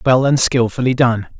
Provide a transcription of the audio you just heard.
Well and skillfully done.